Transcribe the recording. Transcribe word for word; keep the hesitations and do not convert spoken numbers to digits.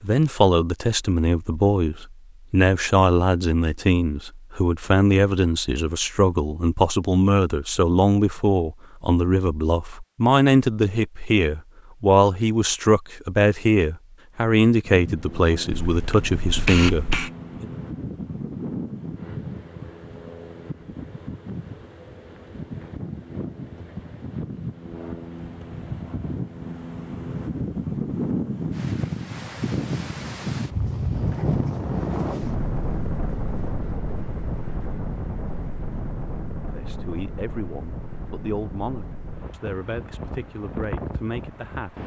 Then followed the testimony of the boys, now shy lads in their teens, who had found the evidences of a struggle and possible murder so long before on the river bluff. Mine entered the hip here, while he was struck about here. Harry indicated the places with a touch of his finger. To eat everyone but the old monarch. Was there about this particular break to make it the hat